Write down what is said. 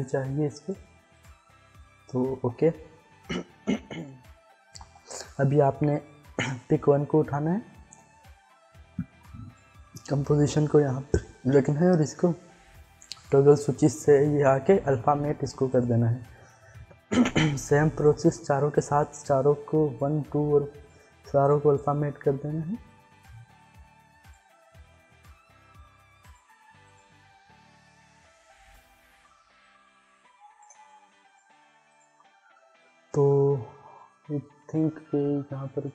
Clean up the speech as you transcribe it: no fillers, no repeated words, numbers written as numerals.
चाहिए इस पर। तो ओके, अभी आपने पिक 1 को उठाना है, कंपोजिशन को यहाँ पर रखना है और इसको टॉगल स्विचेस से ये आके अल्फ़ा मेट इसको कर देना है। सेम प्रोसेस चारों के साथ, चारों को 1 2 और चारों को अल्फ़ा मेट कर देना है। तो आई थिंक यहाँ पर